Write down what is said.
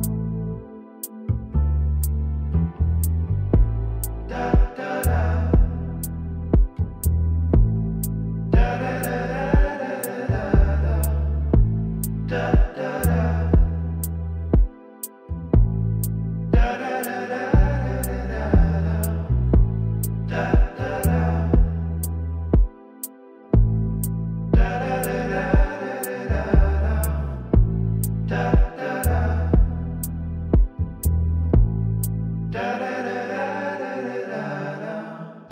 (no speech)